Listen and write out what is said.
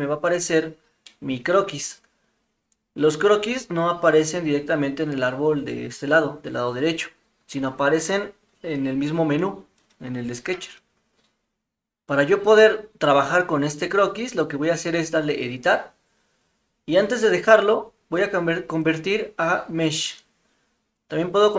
me va a aparecer mi croquis. Los croquis no aparecen directamente en el árbol de este lado, del lado derecho, sino aparecen en el mismo menú, en el de Sketcher. Para yo poder trabajar con este croquis, lo que voy a hacer es darle editar. Y antes de dejarlo, voy a convertir a Mesh. También puedo